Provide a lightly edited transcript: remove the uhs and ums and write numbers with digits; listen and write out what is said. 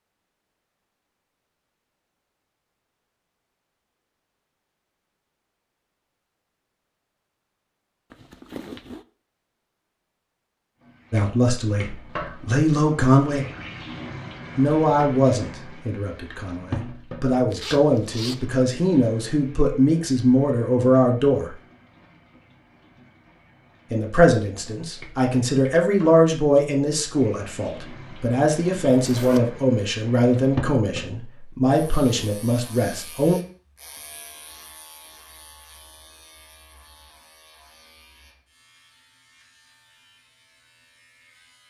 Out lustily. Lay low, Conway. No, I wasn't, interrupted Conway. But I was going to, because he knows who put Meeks's mortar over our door. In the present instance, I consider every large boy in this school at fault, but as the offense is one of omission rather than commission, my punishment must rest only...